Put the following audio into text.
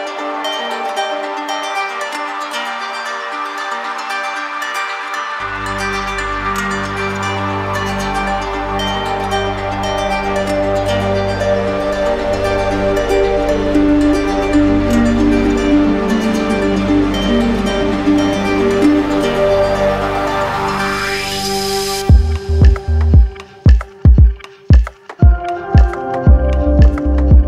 (no speech)